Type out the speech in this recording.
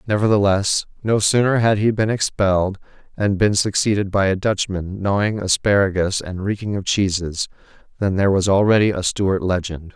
Nevertheless, no sooner had he been expelled and been succeeded by a Dutchman gnawing asparagus and reeking of cheeses, than there was already a Stuart legend.